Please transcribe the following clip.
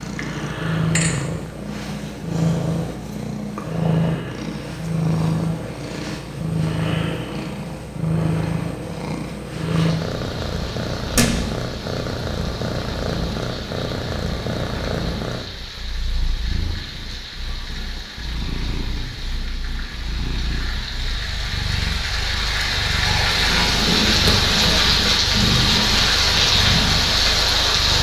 (no speech)